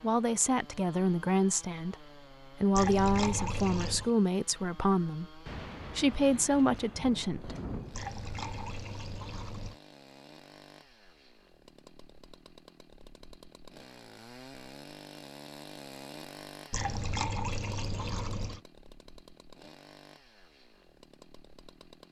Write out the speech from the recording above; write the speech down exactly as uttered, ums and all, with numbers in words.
While they sat together in the grandstand, and while the eyes of former schoolmates were upon them, she paid so much attention